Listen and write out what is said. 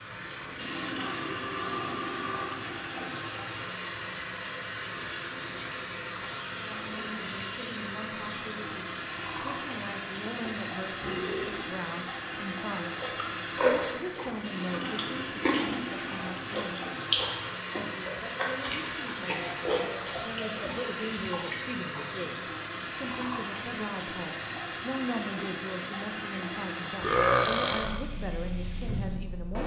City more costly because person was no longer arguing strict ground and sides. At this point in life, he seems to be expecting much more. Agree, but the reason why I think there is a real danger of exceeding the cure is simply the febrile pulse no longer gives your masculine part of that, and you are look better and your skin has even a more